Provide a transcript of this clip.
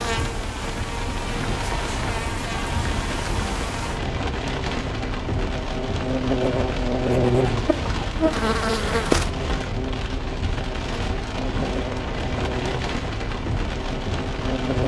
(no speech)